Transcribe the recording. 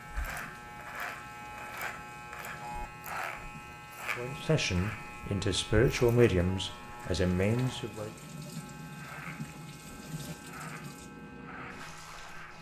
One session into spiritual mediums as a means of